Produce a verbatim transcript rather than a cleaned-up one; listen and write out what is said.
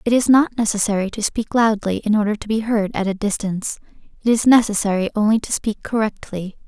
It is not necessary to speak loudly in order to be heard at a distance. It is necessary only to speak correctly.